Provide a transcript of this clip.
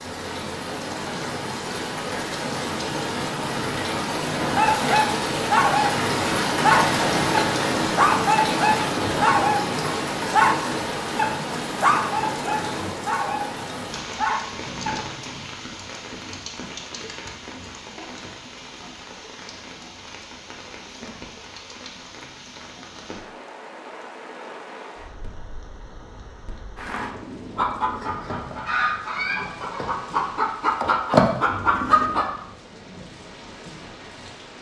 (no speech)